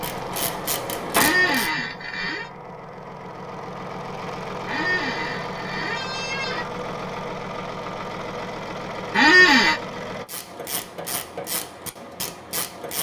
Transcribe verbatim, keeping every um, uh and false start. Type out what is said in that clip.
(no speech)